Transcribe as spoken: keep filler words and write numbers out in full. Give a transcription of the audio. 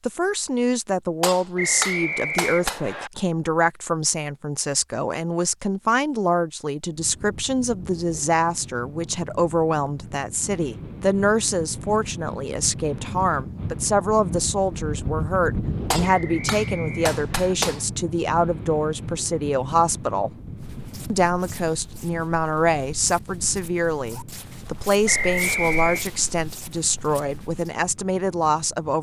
The first news that the world received of the earthquake came direct from San Francisco and was confined largely to descriptions of the disaster which had overwhelmed that city. The nurses fortunately escaped harm, but several of the soldiers were hurt and had to be taken with the other patients to the out-of-doors Presidio Hospital. Down the coast near Monterey suffered severely, the place being to a large extent destroyed, with an estimated loss of over